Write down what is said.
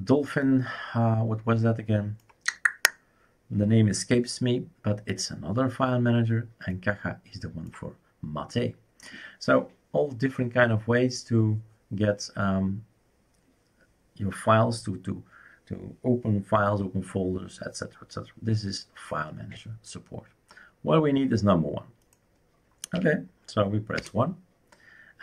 Dolphin, what was that again? The name escapes me, but it's another file manager, and Caja is the one for Mate. So all different kind of ways to get your files to open files, open folders, etc., etc. This is file manager support. What we need is number 1. Okay, so we press 1.